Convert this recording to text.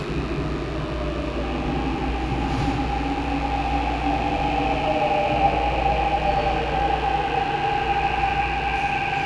(no speech)